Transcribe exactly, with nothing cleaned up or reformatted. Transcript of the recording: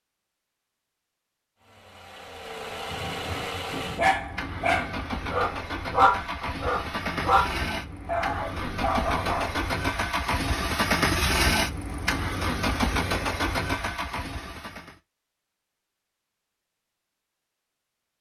(no speech)